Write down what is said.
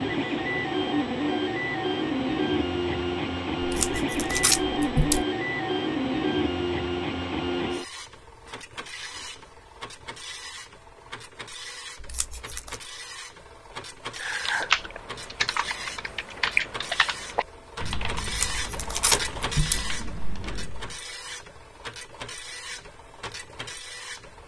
(no speech)